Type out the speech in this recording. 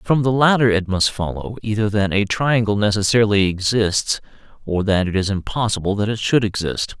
From the latter, it must follow either that a triangle necessarily exists or that it is impossible that it should exist.